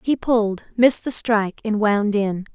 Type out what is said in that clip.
He pulled, missed the strike and wound in.